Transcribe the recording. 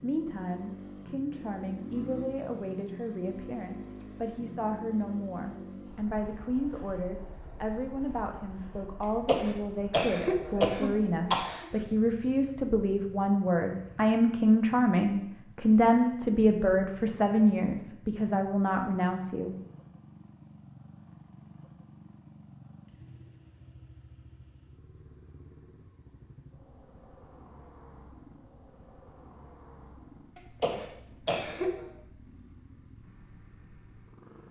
Meantime, King Charming eagerly awaited her reappearance, but he saw her no more, and by the Queen's orders, everyone about him spoke all the evil they could towards Verena, but he refused to believe one word. "I am King Charming, condemned to be a bird for 7 years, because I will not renounce you."